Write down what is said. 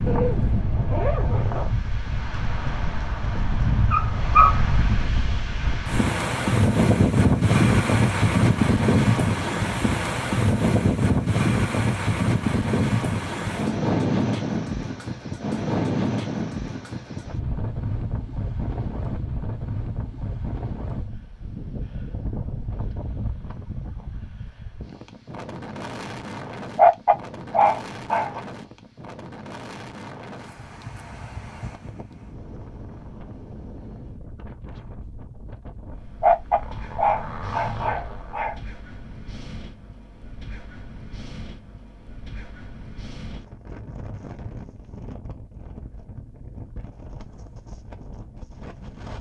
(no speech)